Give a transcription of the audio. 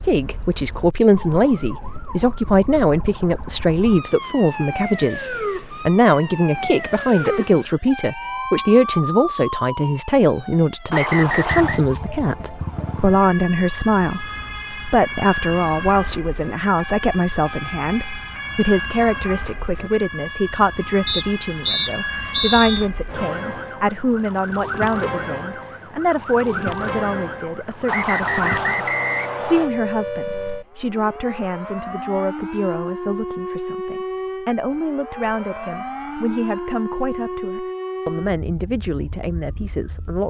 Pig, which is corpulent and lazy, is occupied now in picking up the stray leaves that fall from the cabbages, and now in giving a kick behind at the gilt repeater, which the urchins have also tied to his tail in order to make him look as handsome as the cat. Rolande and her smile. But after all, while she was in the house, I kept myself in hand. With his characteristic quick-wittedness, he caught the drift of each innuendo, divined whence it came, at whom and on what ground it was aimed, and that afforded him, as it always did, a certain satisfaction. Seeing her husband, she dropped her hands into the drawer of the bureau as though looking for something, and only looked round at him when he had come quite up to her. On the men individually to aim their pieces, and